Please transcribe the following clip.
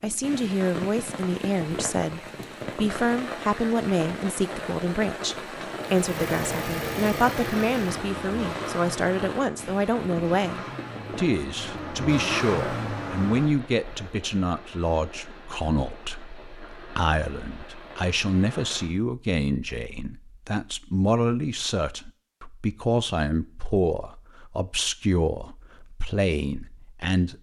I seemed to hear a voice in the air which said, "Be firm, happen what may, and seek the golden branch," answered the grasshopper, and I thought the command must be for me, so I started at once, though I don't know the way. "'Tis, to be sure, and when you get to Bitternut Lodge, Connaught, Ireland, I shall never see you again, Jane. That's morally certain, because I am poor, obscure, plain, and